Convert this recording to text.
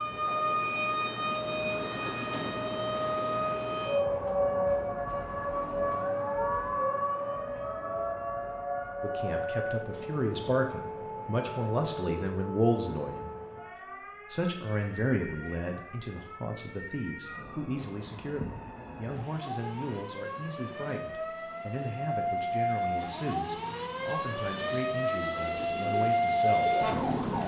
The camp kept up a furious barking, much more lustily than when wolves annoyed him. Such are invariably led into the haunts of the thieves, who easily secure them. Young horses and mules are easily frightened, and in the havoc which generally ensues, oftentimes great injury is done to the runaways themselves.